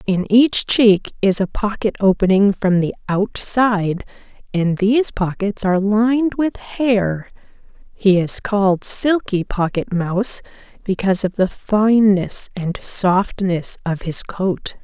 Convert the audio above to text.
In each cheek is a pocket opening from the outside, and these pockets are lined with hair. He is called Silky Pocket Mouse because of the fineness and softness of his coat.